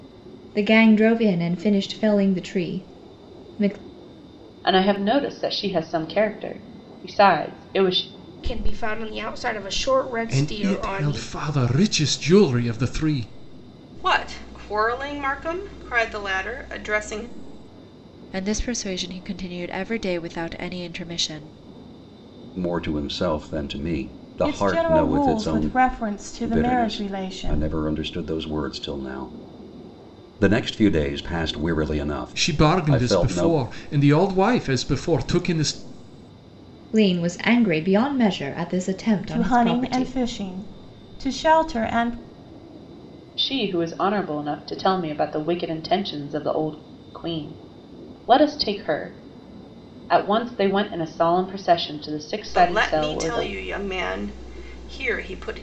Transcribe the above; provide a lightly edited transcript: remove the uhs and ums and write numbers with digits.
The gang drove in and finished felling the tree. And I have noticed that she has some character. Besides, it was can be found on the outside of a short red steer on... And it held far the richest jewelry of the three. What? Quarreling, Markham? Cried the latter, addressing... And this persuasion he continued every day without any intermission. More to himself than to me. The its heart knoweth its own with reference to the marriage relation. I never understood those words till now. The next few days passed wearily enough. She bargained as before, and the old wife as before took in this... Lean was angry beyond measure at this attempt on his property. To hunting and fishing, to shelter and... She who is honorable enough to tell me about the wicked intentions of the old queen. Let us take her. At once they went in a solemn procession to the 6-sided cell. Let me tell you, young man. Here he put